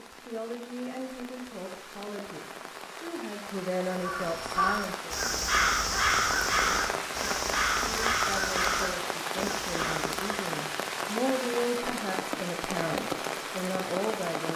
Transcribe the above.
theology, and even taught politics. He had till then only felt sciences. More real perhaps than apparent, when not all they were